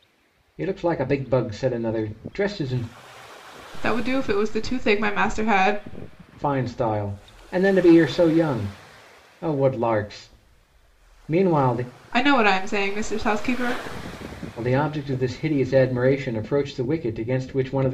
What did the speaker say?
"He looks like a big bug," said another. "Dressed as in—" "That would do if it was the toothache my master had." "Fine style. And then to be here so young. Oh, what larks!" Meanwhile "I know what I am saying, Mr. Housekeeper." The object of this hideous admiration approached the wicket against which one of